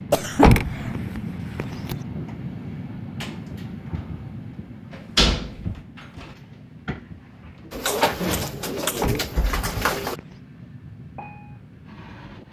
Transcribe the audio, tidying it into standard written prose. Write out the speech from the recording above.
(no speech)